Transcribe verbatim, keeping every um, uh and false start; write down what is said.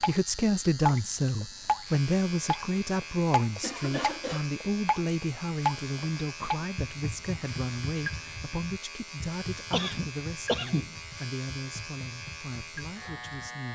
He could scarcely done so, when there was a great uproar in the street, and the old lady hurrying to the window cried that Whisker had run away, upon which Kit darted out to the rescue, and the others followed by a flight which was near.